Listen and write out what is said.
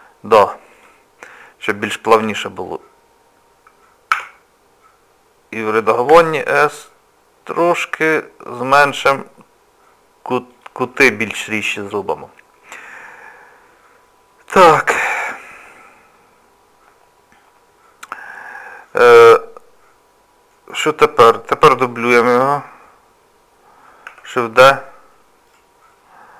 Да. Щоб більш плавніше було. І в редагуванні S трошки зменшимо, кути більш різчі зробимо. Так. Що тепер? Тепер дублюємо його. Shift D.